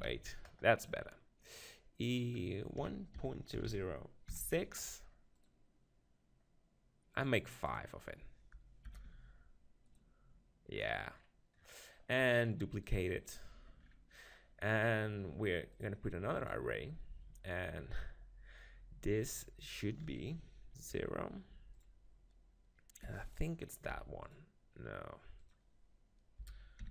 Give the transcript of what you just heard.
Wait, that's better. 1.006. I make 5 of it. Yeah. And duplicate it. And we're gonna put another array, and this should be 0. And I think it's that one. No.